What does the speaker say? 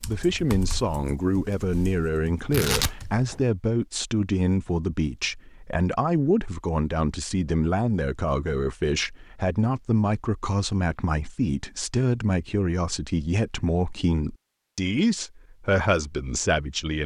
The fishermen's song grew ever nearer and clearer as their boat stood in for the beach, and I would have gone down to see them land their cargo of fish had not the microcosm at my feet stirred my curiosity yet more keenly. "These?" her husband savagely